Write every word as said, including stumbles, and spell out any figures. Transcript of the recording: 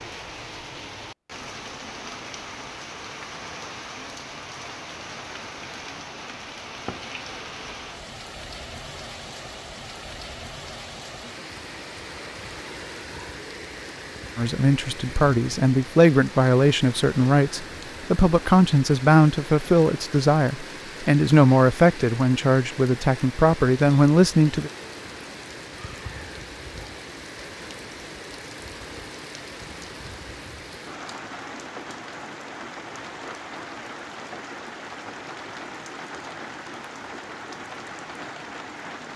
Of interested parties and the flagrant violation of certain rights, the public conscience is bound to fulfill its desire, and is no more affected when charged with attacking property than when listening to the